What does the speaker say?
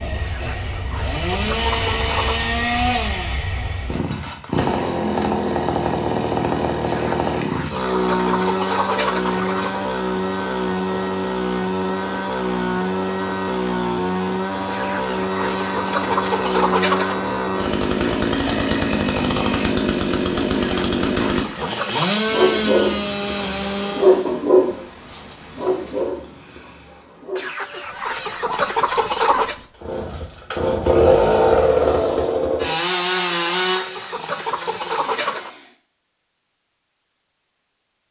(no speech)